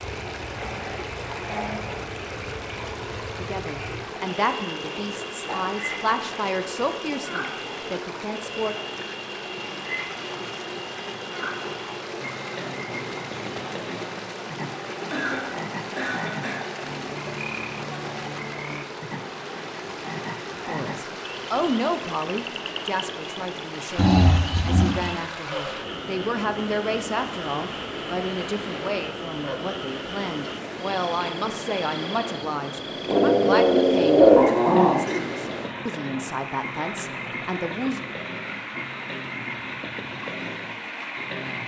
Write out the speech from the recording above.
together, and that made the beast's eyes flash fire so fiercely that the transport forest. "Oh no, Polly," Jasper tried to reassure her as he ran after her. They were having their race after all, but in a different way from what they had planned. "Well, I must say I'm much obliged. I'm glad you came," busy inside that fence, and the